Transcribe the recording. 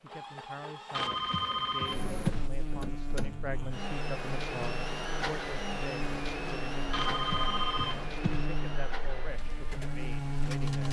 He kept entirely silent, gazed only upon the stony fragments heaped up in the floor. Worthless today, think of that poor wretch within the maze, waiting there.